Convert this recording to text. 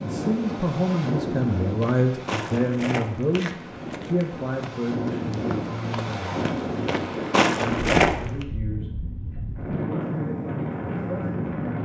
Since performing this can realize variability, we applied further and refined the hypothesis over years.